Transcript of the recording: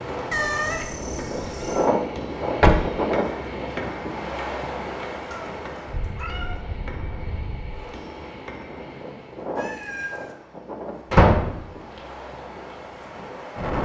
(no speech)